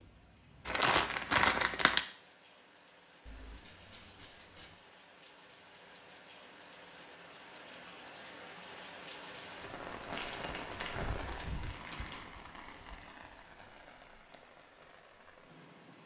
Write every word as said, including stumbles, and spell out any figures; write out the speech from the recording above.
(no speech)